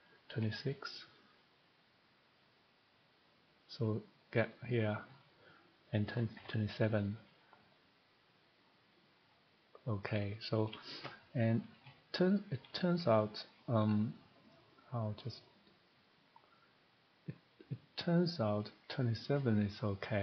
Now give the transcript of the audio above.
26. So gap here, and 27. Okay, so and it turns out it turns out 27 is okay.